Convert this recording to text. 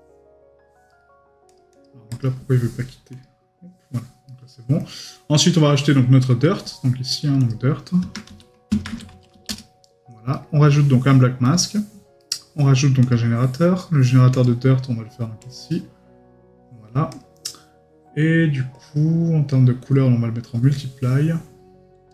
Alors, donc là, pourquoi il ne veut pas quitter? Voilà, donc là c'est bon. Ensuite, on va rajouter donc notre dirt. Donc ici, hein, donc dirt. Voilà, on rajoute donc un black mask. On rajoute donc un générateur. Le générateur de dirt, on va le faire donc ici. Voilà. Et du coup, en termes de couleur, on va le mettre en multiply.